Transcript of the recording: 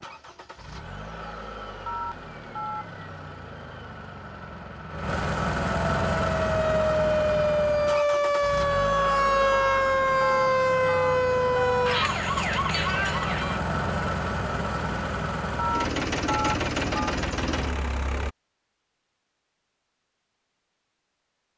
(no speech)